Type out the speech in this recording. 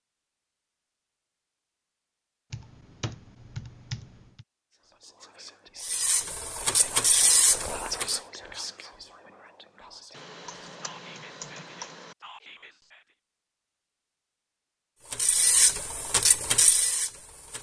(no speech)